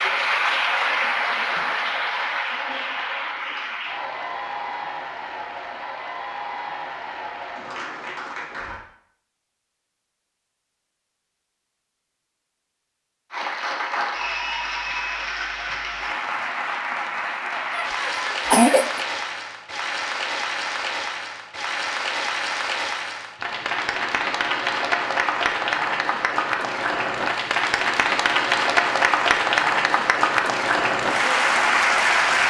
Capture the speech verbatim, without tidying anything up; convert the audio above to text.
(no speech)